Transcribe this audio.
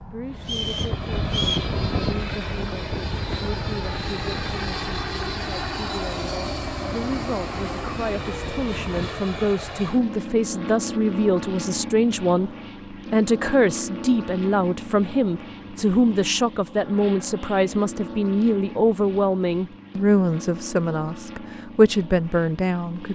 Bruce needed to appropriate the remains of Hamilton to a freedom his diplomacy had deteriorated. The result was a cry of astonishment from those to whom the face thus revealed was a strange one, and a curse deep and loud from him to whom the shock of that moment's surprise must have been nearly overwhelming. Ruins of Semenovsk, which had been burned down, could